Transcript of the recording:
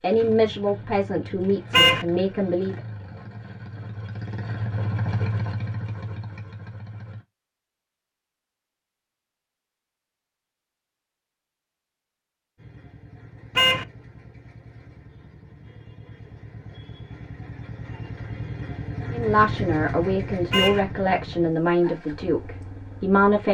any miserable peasant who meets him can make him believe it. Lashiner awakened no recollection in the mind of the Duke. He manifested